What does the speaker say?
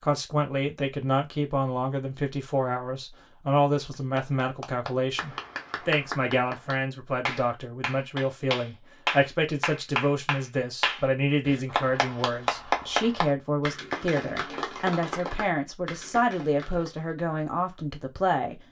Consequently, they could not keep on longer than 54 hours, and all this was a mathematical calculation. "Thanks, my gallant friends," replied the doctor, with much real feeling. "I expected such devotion as this, but I needed these encouraging words." She cared for was the theatre, and as her parents were decidedly opposed to her going often to the play,